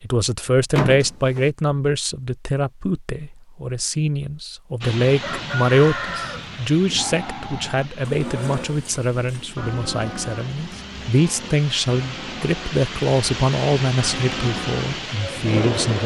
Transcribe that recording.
It was at first embraced by great numbers of the Theraputae, or Essenians, of the Lake Mareotis, a Jewish sect which had abated much of its reverence for the Mosaic ceremonies. These things shall grip their claws upon all men as heretofore, in fields and